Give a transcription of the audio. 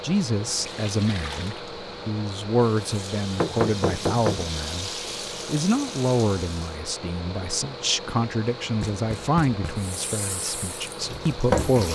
Jesus, as a man, whose words have been quoted by fallible men, is not lowered in my esteem by such contradictions as I find between his various speeches. He put forward